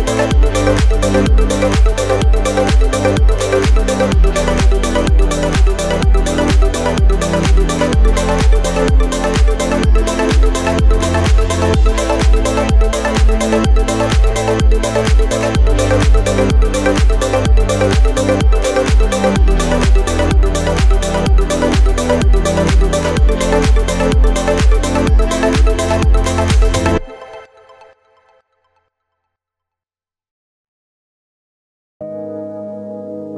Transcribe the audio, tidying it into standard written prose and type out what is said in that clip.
(no speech)